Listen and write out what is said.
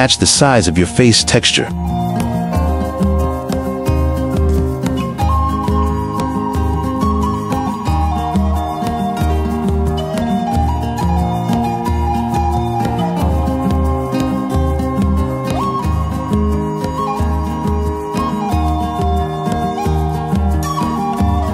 match the size of your face texture.